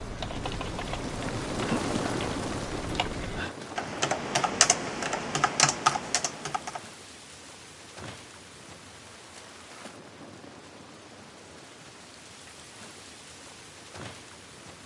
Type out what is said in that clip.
(no speech)